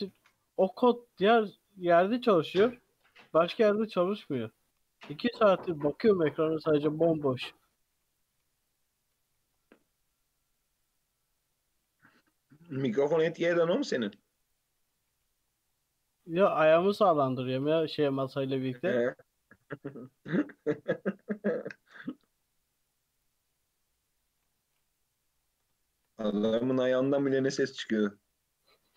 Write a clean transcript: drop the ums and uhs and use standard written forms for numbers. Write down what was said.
o kod diğer yerde çalışıyor. Başka yerde çalışmıyor. 2 saattir bakıyorum ekrana, sadece bomboş. Mikrofon hep yerden o mu senin? Ya ayağımı sağlandırıyorum ya masayla birlikte. Adamın ayağından bile ne ses çıkıyor.